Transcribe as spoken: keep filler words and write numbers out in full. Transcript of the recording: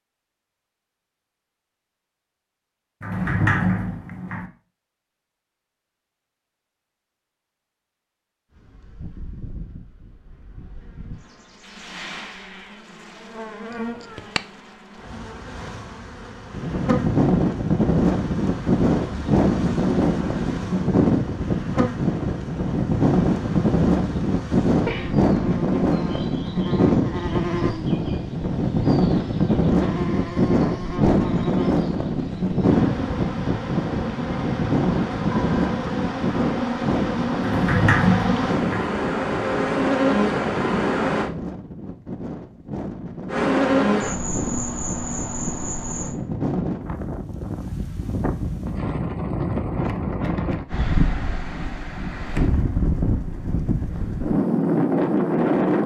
(no speech)